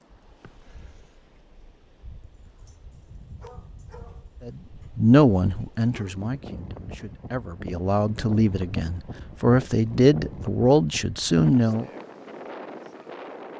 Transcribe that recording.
That no one who enters my kingdom should ever be allowed to leave it again, for if they did, the world should soon know